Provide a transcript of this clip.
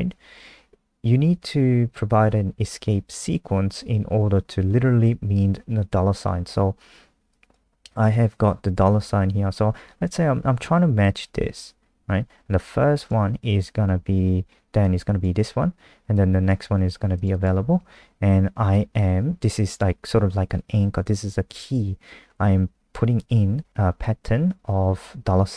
You need to provide an escape sequence in order to literally mean the $. So I have got the $sign here. So let's say I'm trying to match this, right? And the first one is gonna be this one, and then the next one is gonna be available. And this is like sort of like an anchor. This is a key. I am putting in a pattern of $.